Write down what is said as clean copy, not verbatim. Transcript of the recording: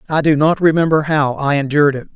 I do not remember how I endured it.